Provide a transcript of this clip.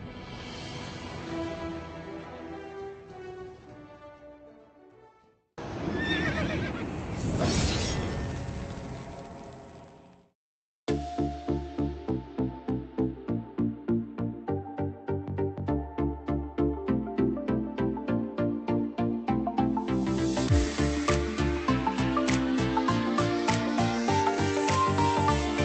(no speech)